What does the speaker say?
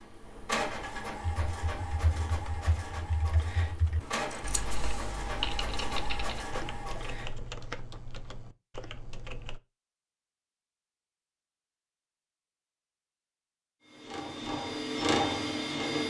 (no speech)